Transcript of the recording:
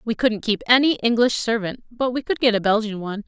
We couldn't keep any English servant, but we could get a Belgian one.